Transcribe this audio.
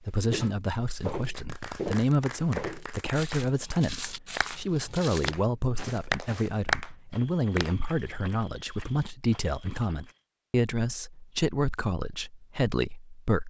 the position of the house in question, the name of its owner, the character of its tenants. She was thoroughly well posted up in every item, and willingly imparted her knowledge with much detail and comment. The address, Chitworth College, Headley, Berks.